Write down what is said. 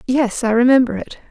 Yes, I remember it.